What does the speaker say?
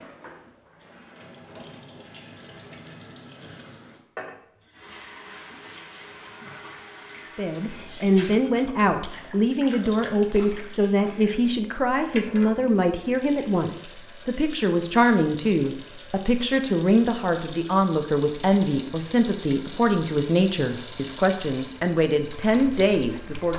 Bed, and then went out, leaving the door open so that if he should cry, his mother might hear him at once. The picture was charming, too, a picture to wring the heart of the onlooker with envy or sympathy according to his nature. His questions, and waited 10 days before